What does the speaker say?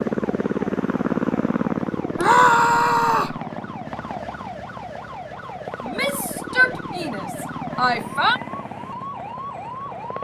Mr. Penis, I found